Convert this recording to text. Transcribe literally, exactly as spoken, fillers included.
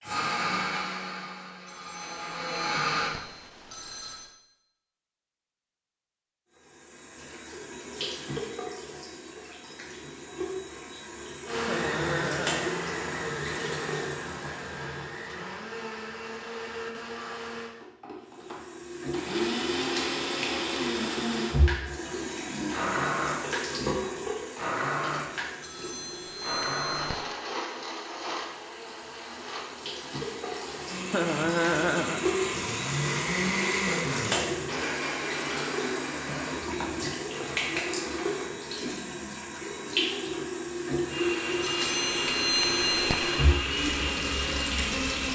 (no speech)